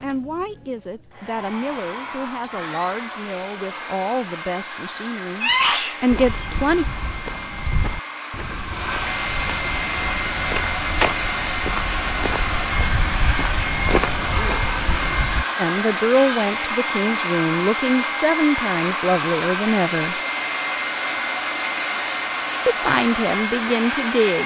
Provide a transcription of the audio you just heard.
And why is it that a miller who has a large mill with all the best machinery and gets plenty and the girl went to the king's room looking 7 times lovelier than ever, to find him begin to dig